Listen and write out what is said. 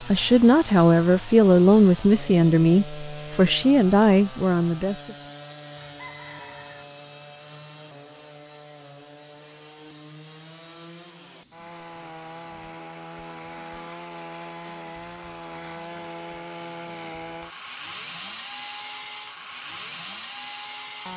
I should not, however, feel alone with Missy under me, for she and I were on the best of